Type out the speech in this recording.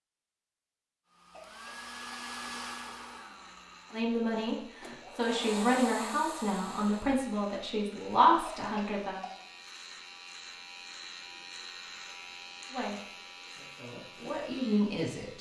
Claim the money, so she's running her house now on the principle that she's lost $100,000. Wait, what evening is it?